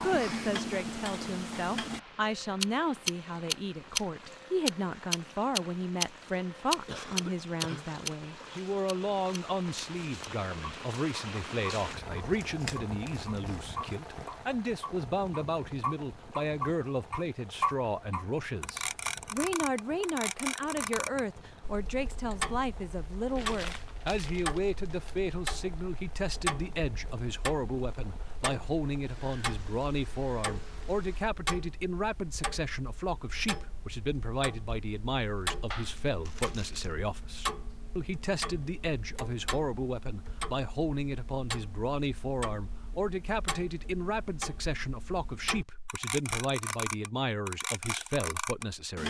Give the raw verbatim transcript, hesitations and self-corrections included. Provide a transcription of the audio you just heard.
Good, says Drakestail to himself. I shall now see how they eat at court. He had not gone far when he met Friend Fox on his rounds that way. He wore a long, unsleeved garment of recently flayed oxhide, reaching to the knees in a loose kilt, and this was bound about his middle by a girdle of plaited straw and rushes. Reynard, Reynard, come out of your earth, or Drakestail's life is of little worth. As he awaited the fatal signal, he tested the edge of his horrible weapon by honing it upon his brawny forearm, or decapitated in rapid succession a flock of sheep which had been provided by the admirers of his fell but necessary office. He tested the edge of his horrible weapon by honing it upon his brawny forearm, or decapitated in rapid succession a flock of sheep which had been provided by the admirers of his fell but necessary